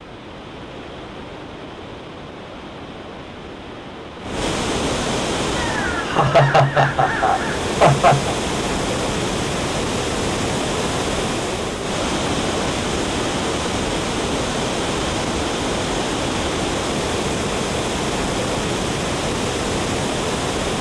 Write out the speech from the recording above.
(no speech)